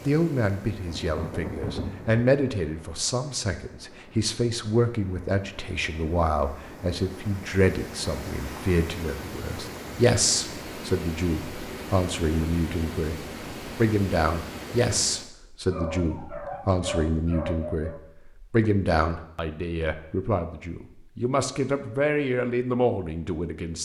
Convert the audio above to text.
The old man bit his yellow fingers and meditated for some seconds, his face working with agitation the while, as if he dreaded something and feared to know the worst. "Yes," said the Jew, answering the mute inquiry. "Bring him down." "Yes," said the Jew, answering the mute inquiry. "Bring him down." "My dear," replied the Jew, "you must get up very early in the morning to win against